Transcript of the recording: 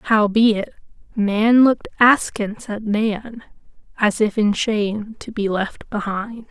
Howbeit, Nan looked askance at Dan, as if in shame to be left behind.